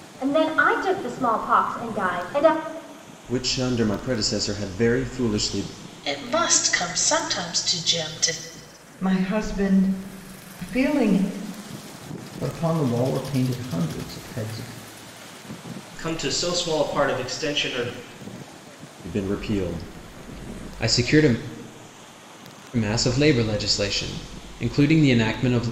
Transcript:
And then I took the smallpox and died, which under my predecessor had very foolishly... It must come sometimes to Jim to... My husband, feeling... But upon the wall were painted hundreds of heads of... Come to so small a part of extension or... Had been repealed. I secured a mass of labor legislation, including the enactment of